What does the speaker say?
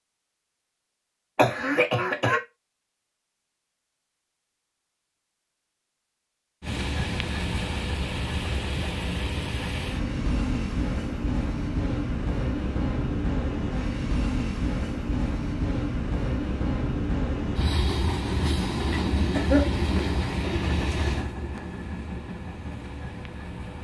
(no speech)